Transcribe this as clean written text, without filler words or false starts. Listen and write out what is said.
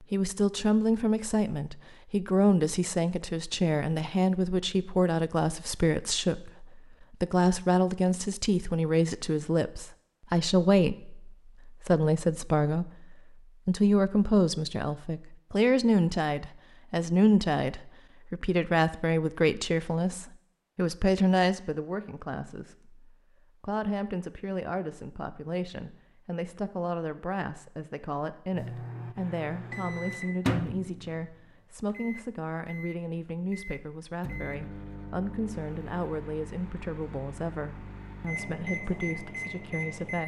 He was still trembling from excitement. He groaned as he sank into his chair, and the hand with which he poured out a glass of spirits shook. The glass rattled against his teeth when he raised it to his lips. "I shall wait," suddenly said Spargo, "until you are composed, Mr. Elphick." "Clear as noontide, repeated Rathbury with great cheerfulness. It was patronized by the working classes. Cloudhampton's a purely artisan population, and they stuck a lot of their brass, as they call it, in it." And there, calmly seated in an easy-chair, smoking a cigar and reading an evening newspaper, was Rathbury, unconcerned and outwardly as imperturbable as ever. Huntsman had produced such a curious effect.